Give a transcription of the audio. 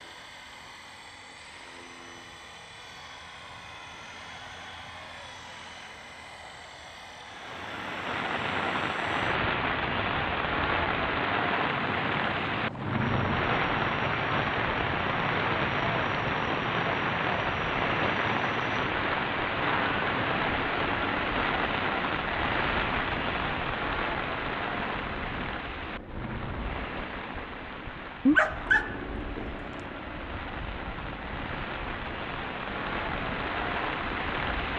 (no speech)